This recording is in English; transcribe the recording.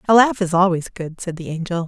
"A laugh is always good," said the angel.